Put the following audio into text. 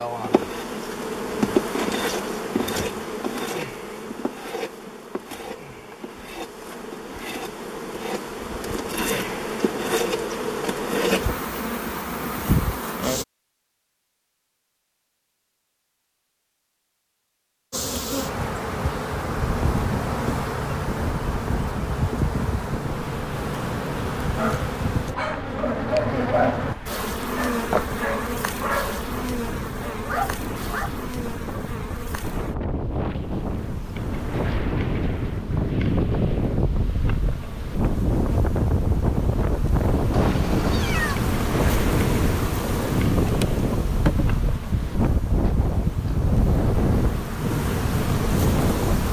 (no speech)